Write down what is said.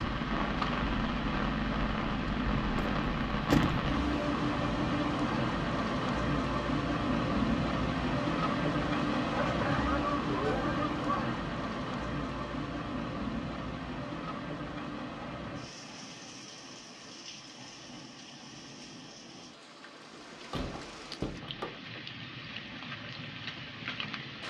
(no speech)